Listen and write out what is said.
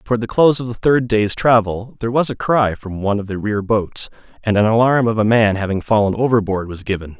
Toward the close of the third day's travel, there was a cry from one of the rear boats, and an alarm of a man having fallen overboard was given.